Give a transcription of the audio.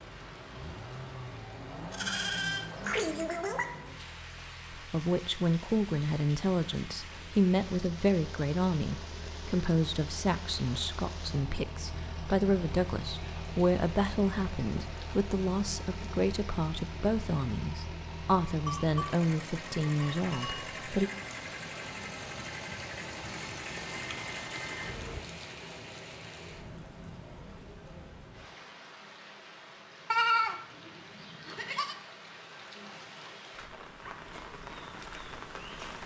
of which, when Colgrin had intelligence, he met with a very great army, composed of Saxons, Scots, and Picts, by the river Douglas, where a battle happened, with the loss of the greater part of both armies. Arthur was then only 15 years old, but